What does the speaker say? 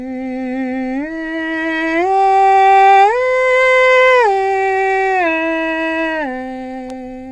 (no speech)